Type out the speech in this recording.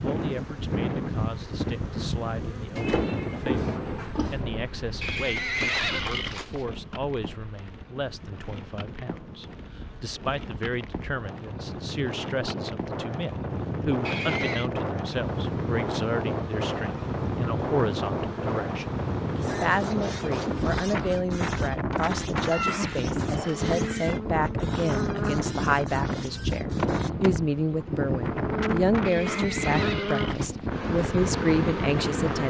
all the efforts made to cause the stick to slide in the open failed, and the excess weight due to the vertical force always remained less than 25 pounds, despite the very determined and sincere stresses of the two men, who, unbeknown to themselves, were exerting their strength in a horizontal direction. A spasm of grief or unavailing regret crossed the judge's face as his head sank back again against the high back of his chair. He was meeting with Berwin. The young barrister sat at breakfast with Miss Greeb in anxious attendance.